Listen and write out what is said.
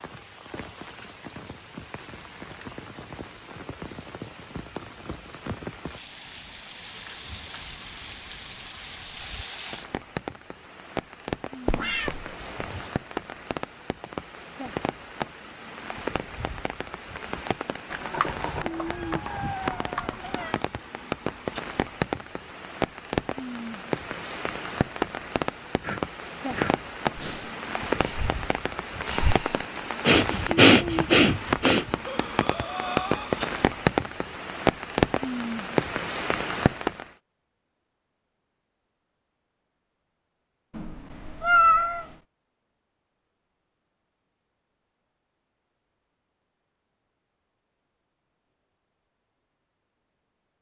(no speech)